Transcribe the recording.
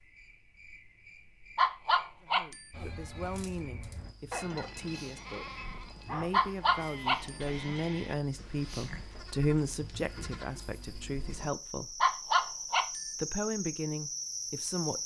That this well-meaning, if somewhat tedious book, may be of value to those many earnest people to whom the subjective aspect of truth is helpful. The poem beginning, if somewhat